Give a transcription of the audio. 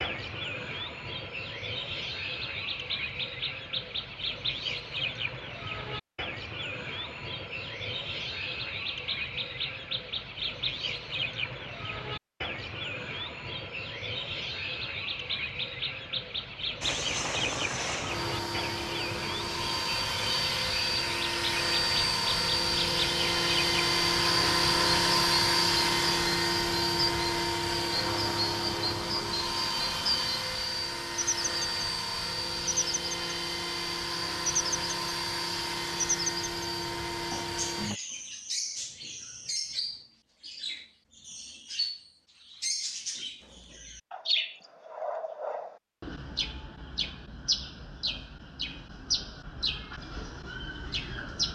(no speech)